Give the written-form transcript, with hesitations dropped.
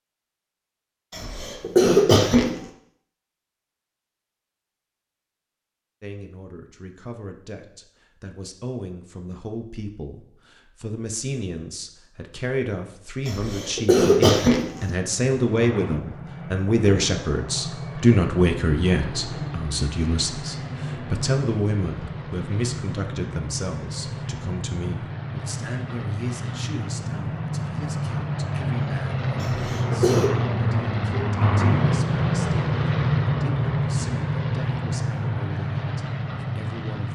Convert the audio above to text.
In order to recover a debt that was owing from the whole people, for the Messenians had carried off 300 sheep and had sailed away with them and with their shepherds. "Do not wake her yet," answered Ulysses, "but tell the women who have misconducted themselves to come to me." "But stand where he is and shoot us down, till he has killed every man on the earth." But he had killed Antigonus by mistake, and did not perceive that death was hanging over the head of every one of